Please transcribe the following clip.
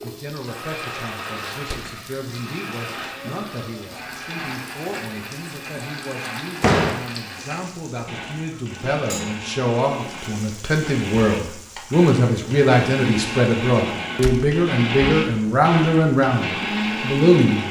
The general effect upon the bishops observed indeed was not that he was speaking for anything, but that he was using an example of the opportunity to bellow and show off to an attentive world. Rumors of his real identity spread abroad, grew bigger and bigger and rounder, ballooning